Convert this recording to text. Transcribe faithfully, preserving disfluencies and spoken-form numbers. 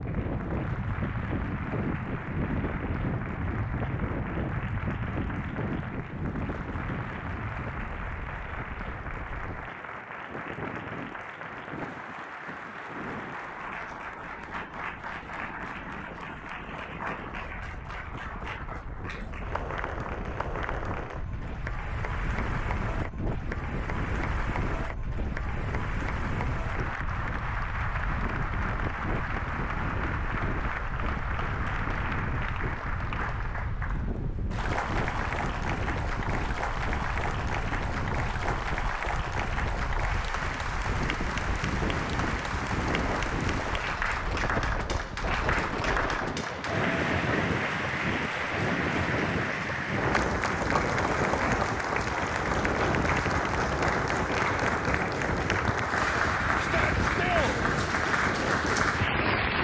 (no speech)